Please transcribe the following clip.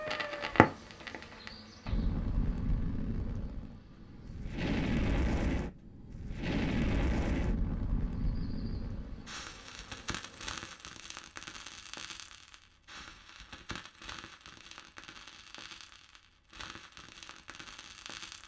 (no speech)